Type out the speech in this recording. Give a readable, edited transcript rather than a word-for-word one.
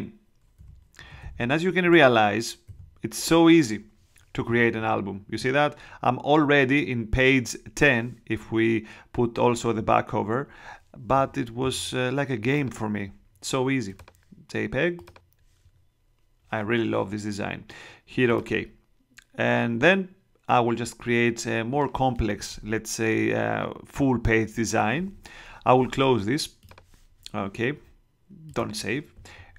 And as you can realize, it's so easy to create an album. You see that? I'm already in page 10 if we put also the back cover, but it was like a game for me. So easy. JPEG. I really love this design. Hit OK. And then I will just create a more complex, let's say, full page design. I will close this. OK. Don't save.